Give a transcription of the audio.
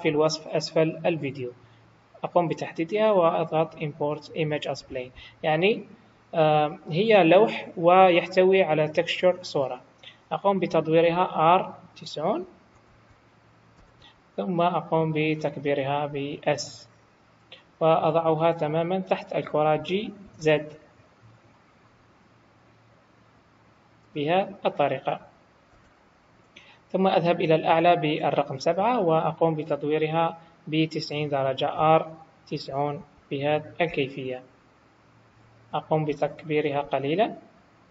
في الوصف أسفل الفيديو. أقوم بتحديدها وأضغط Import Image as Plane. يعني هي لوح ويحتوي على texture صورة. أقوم بتدويرها R9 ثم أقوم بتكبيرها ب S وأضعها تماما تحت الكرة GZ بهذه الطريقة. ثم أذهب إلى الأعلى بالرقم 7 وأقوم بتدويرها ب90 درجة R90 بهذه الكيفية. أقوم بتكبيرها قليلا